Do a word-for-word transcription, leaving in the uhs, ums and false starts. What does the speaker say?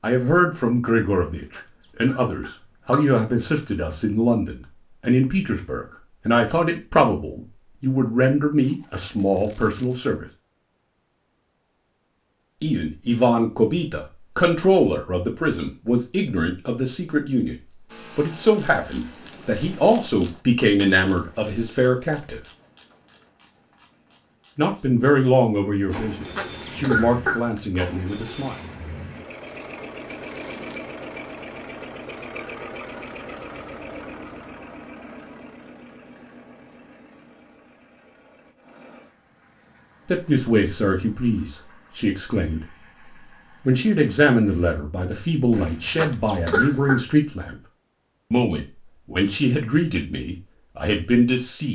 I have heard from Grigorovich and others how you have assisted us in London and in Petersburg, and I thought it probable you would render me a small personal service. Even Ivan Kobita, controller of the prison, was ignorant of the secret union, but it so happened that he also became enamored of his fair captive. Not been very long over your visit, she remarked, glancing at me with a smile. Step this way, sir, if you please, she exclaimed. When she had examined the letter by the feeble light shed by a neighboring street lamp, moment when she had greeted me, I had been deceived.